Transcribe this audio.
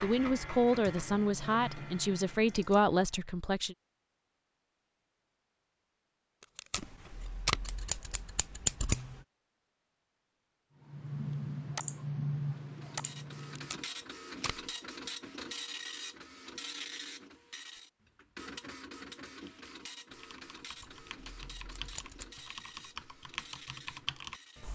The wind was cold or the sun was hot, and she was afraid to go out lest her complexion.